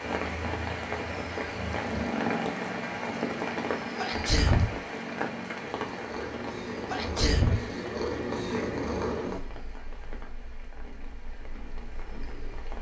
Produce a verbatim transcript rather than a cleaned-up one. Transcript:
(no speech)